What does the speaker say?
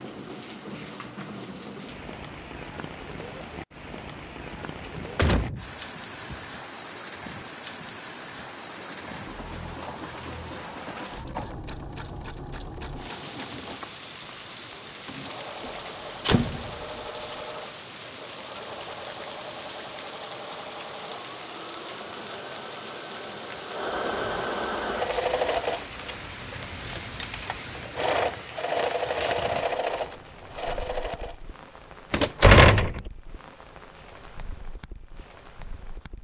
(no speech)